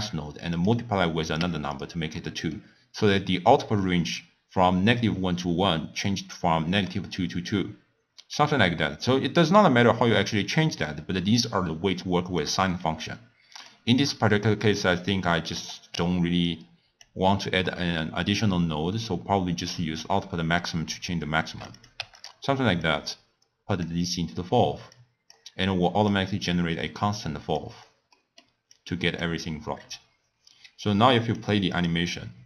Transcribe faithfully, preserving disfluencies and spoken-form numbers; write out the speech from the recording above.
node and multiply with another number to make it two, so that the output range from negative one to one changed from negative two to two. Something like that. So it does not matter how you actually change that, but these are the way to work with sine function. In this particular case, I think I just don't really want to add an additional node, so probably just use output maximum to change the maximum. Something like that. Put this into the for, and it will automatically generate a constant for to get everything right. So now if you play the animation,